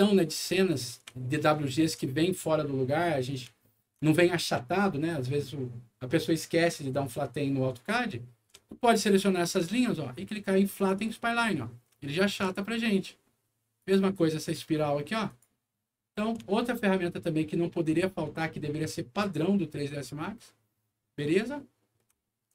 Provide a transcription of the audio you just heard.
né, de cenas de DWGs que vem fora do lugar, a gente não vem achatado, né? Às vezes a pessoa esquece de dar um flatten no AutoCAD. Tu pode selecionar essas linhas, ó, e clicar em Flatten Spline, ó. Ele já achata pra gente. Mesma coisa essa espiral aqui, ó. Então, outra ferramenta também que não poderia faltar, que deveria ser padrão do 3ds Max. Beleza?